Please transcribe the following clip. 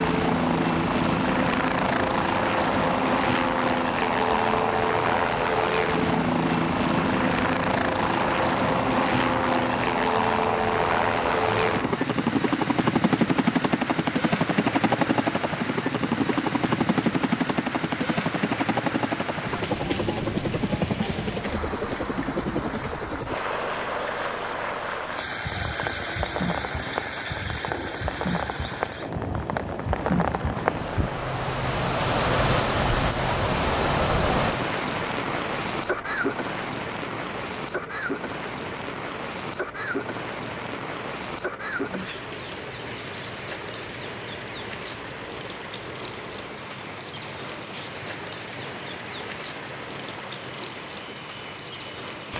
(no speech)